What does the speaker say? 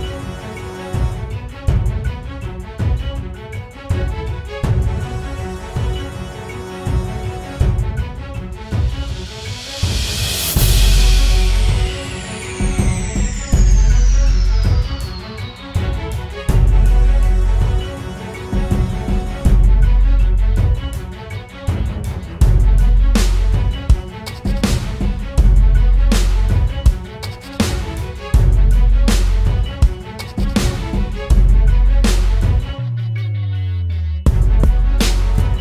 (no speech)